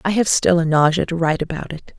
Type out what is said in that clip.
I have still a nausea to write about it.